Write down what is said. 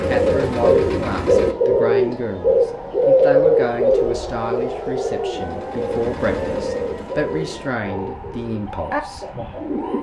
Catherine wanted to ask the Graham girls if they were going to a stylish reception before breakfast, but restrained the impulse.